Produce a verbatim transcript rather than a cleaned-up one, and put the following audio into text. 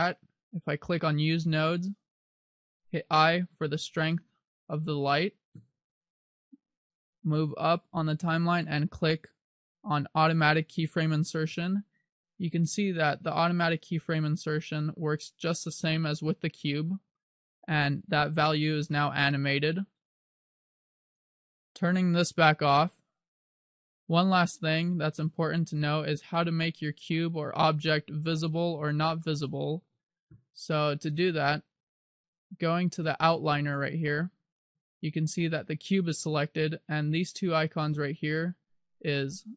if I click on use nodes, hit I for the strength of the light, move up on the timeline and click on automatic keyframe insertion, you can see that the automatic keyframe insertion works just the same as with the cube, and that value is now animated. Turning this back off, one last thing that's important to know is how to make your cube or object visible or not visible. So to do that, going to the outliner right here, you can see that the cube is selected, and these two icons right here is